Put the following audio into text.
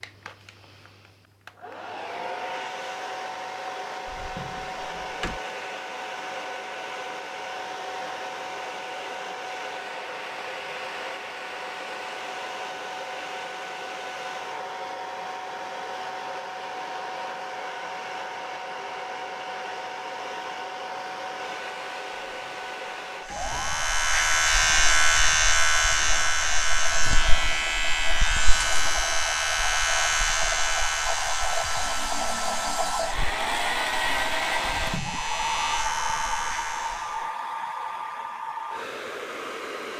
(no speech)